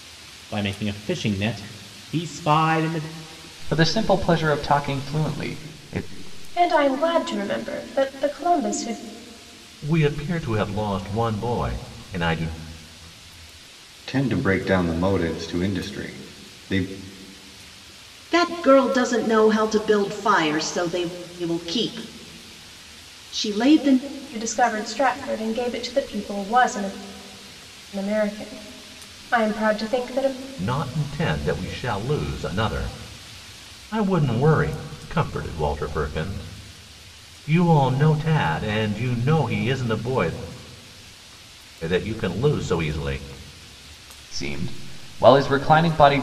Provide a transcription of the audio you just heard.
By making a fishing net, he spied in the... For the simple pleasure of talking fluently, And I am glad to remember that the Columbus who... We appear to have lost one boy, and I do... tend to break down the motives to industry. That girl doesn't know how to build fires, so they will keep. She laid them... Who discovered Stratford and gave it to the people was an American. I am proud to think that... Not intend that we shall lose another. I wouldn't worry, comforted Walter Perkins. You all know Tad, and you know he isn't a boy that you can lose so easily. Seemed, while his reclining body